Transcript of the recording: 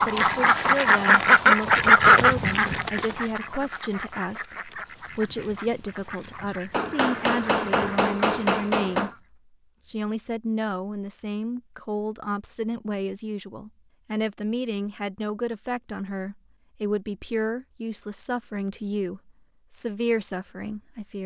but he stood still then and looked at Mr. Irwin as if he had a question to ask, which it was yet difficult to utter. She seemed agitated when I mentioned your name. She only said "No" in the same cold, obstinate way as usual, and if the meeting had no good effect on her, it would be pure, useless suffering to you. Severe suffering, I fear.